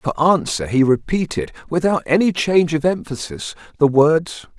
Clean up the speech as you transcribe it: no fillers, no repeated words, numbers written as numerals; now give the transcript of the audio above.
For answer he repeated, without any change of emphasis, the words,